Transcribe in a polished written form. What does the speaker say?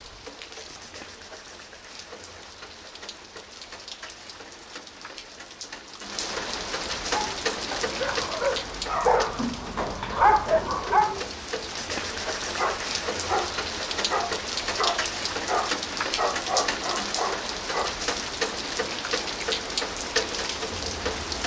(no speech)